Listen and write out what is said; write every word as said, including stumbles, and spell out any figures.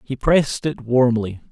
He pressed it warmly.